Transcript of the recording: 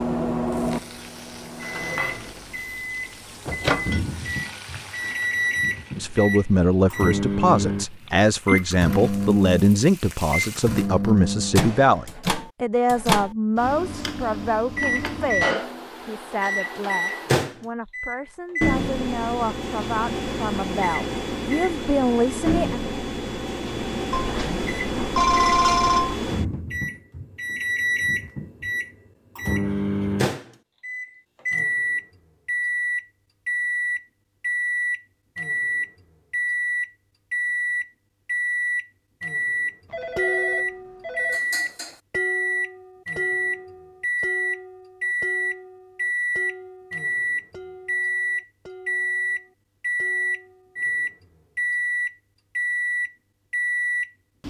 Filled with metalliferous deposits, as for example, the lead and zinc deposits of the upper Mississippi Valley. "It is a most provoking thing," he said at last, "when a person doesn't know a cravat from a belt. You've been listening..."